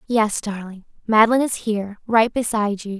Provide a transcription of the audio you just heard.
Yes, darling. Madeline is here, right beside you.